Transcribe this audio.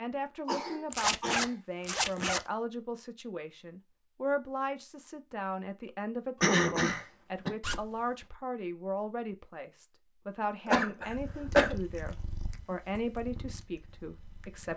and after looking about them in vain for a more eligible situation, were obliged to sit down at the end of a table at which a large party were already placed, without having anything to do there, or anybody to speak to, except